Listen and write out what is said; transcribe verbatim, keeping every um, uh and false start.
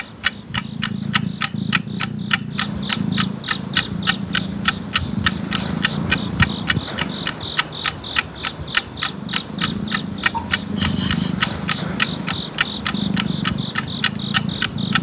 (no speech)